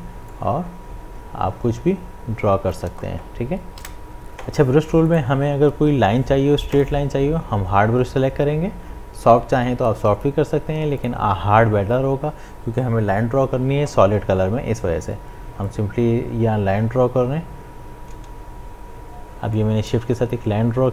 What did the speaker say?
और आप कुछ भी ड्रॉ कर सकते हैं, ठीक है। अच्छा, ब्रश टूल में हमें अगर कोई लाइन चाहिए हो, स्ट्रेट लाइन चाहिए हो, हम हार्ड ब्रश सेलेक्ट करेंगे। सॉफ्ट चाहें तो आप सॉफ्ट भी कर सकते हैं, लेकिन हार्ड बेटर होगा क्योंकि हमें लाइन ड्रॉ करनी है सॉलिड कलर में, इस वजह से हम सिंपली यहाँ लाइन ड्रॉ कर रहे हैं। अब ये मैंने शिफ्ट के साथ एक लाइन ड्रॉ